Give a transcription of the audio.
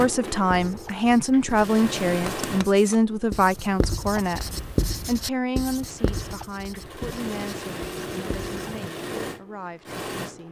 course of time, a handsome traveling chariot, emblazoned with a viscount's coronet, and carrying on the seat behind a portly manservant with another name, arrived at Lucy.